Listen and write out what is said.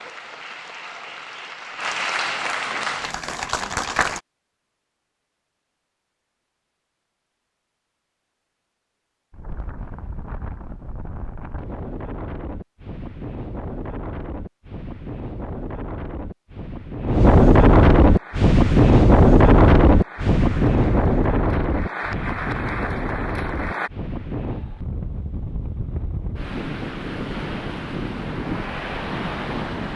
(no speech)